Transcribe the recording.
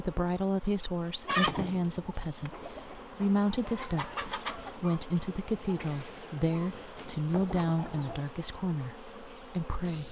the bridle of his horse into the hands of a peasant, remounted the steps, went into the cathedral, there to kneel down in the darkest corner and pray.